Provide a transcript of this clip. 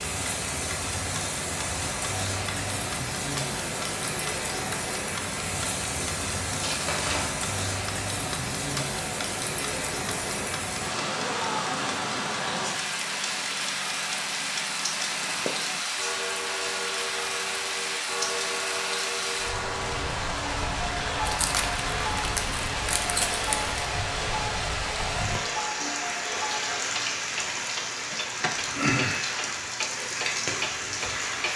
(no speech)